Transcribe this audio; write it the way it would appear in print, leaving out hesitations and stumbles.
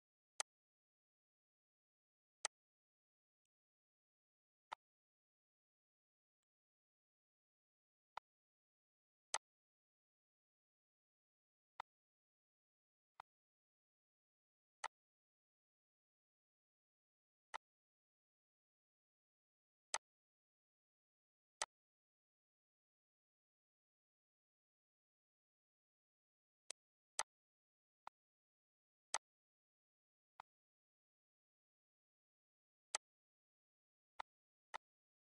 (no speech)